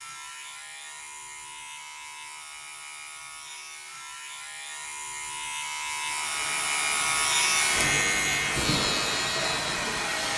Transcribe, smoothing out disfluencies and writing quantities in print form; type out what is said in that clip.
(no speech)